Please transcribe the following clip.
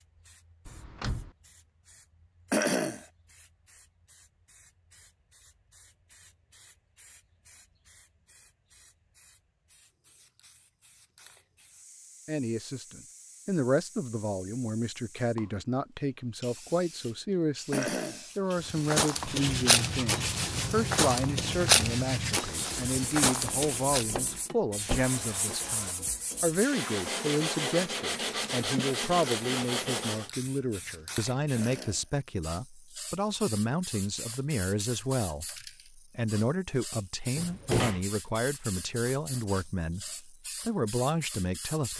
Any assistant. In the rest of the volume, where Mr. Caddy does not take himself quite so seriously, there are some rather pleasing things. First line is certainly a masterpiece, and indeed the whole volume is full of gems of this kind, are very graceful and suggestive, and he will probably make his mark in literature. Design and make the specula, but also the mountings of the mirrors as well. And in order to obtain the money required for material and workmen, they were obliged to make telescopes.